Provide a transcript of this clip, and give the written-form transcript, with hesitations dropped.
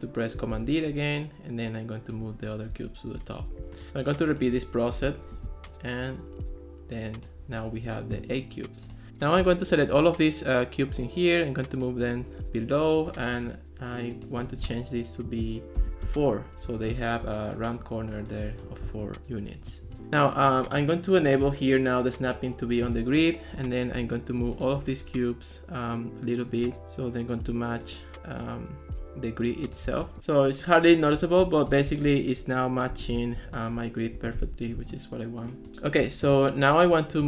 to press Command D again, and then I'm going to move the other cubes to the top. I'm going to repeat this process, and then now we have the 8 cubes. Now I'm going to select all of these cubes in here. I'm going to move them below, and I want to change this to be 4, so they have a round corner there of 4 units. Now I'm going to enable here now the snapping to be on the grid, and then I'm going to move all of these cubes a little bit so they're going to match the grid itself. So it's hardly noticeable, but basically it's now matching my grid perfectly, which is what I want. Okay, so now I want to